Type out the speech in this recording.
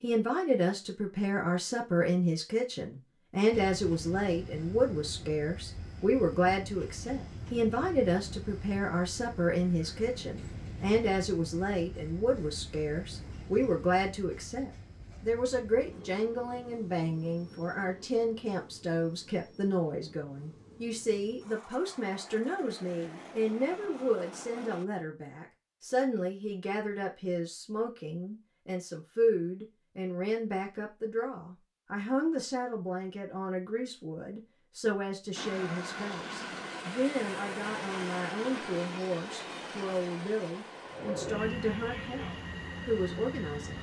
He invited us to prepare our supper in his kitchen, and as it was late and wood was scarce, we were glad to accept. He invited us to prepare our supper in his kitchen, and as it was late and wood was scarce, we were glad to accept. There was a great jangling and banging, for our tin camp stoves kept the noise going. You see, the postmaster knows me and never would send a letter back. Suddenly he gathered up his smoking and some food and ran back up the draw. I hung the saddle blanket on a greasewood so as to shade his face. Then I got on my own poor horse, poor old Billy, and started to hunt Hal, who was organizing.